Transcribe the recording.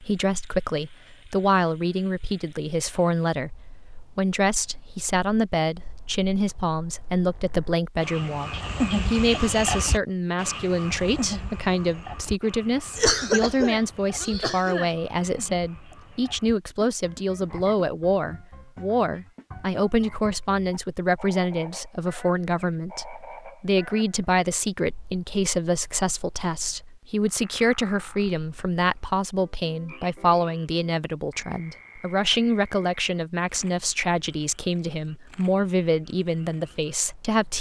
He dressed quickly, the while reading repeatedly his foreign letter. When dressed, he sat on the bed, chin in his palms, and looked at the blank bedroom wall. He may possess a certain masculine trait, a kind of secretiveness. The older man's voice seemed far away as it said, "Each new explosive deals a blow at war. War." I opened correspondence with the representatives of a foreign government. They agreed to buy the secret in case of a successful test. He would secure to her freedom from that possible pain by following the inevitable trend. A rushing recollection of Maxineff's tragedies came to him, more vivid even than the face. To have